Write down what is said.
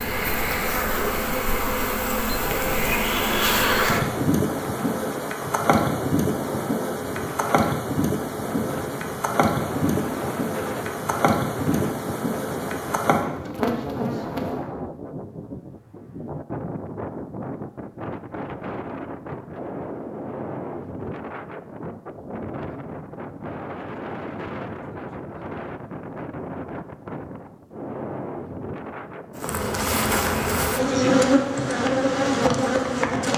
(no speech)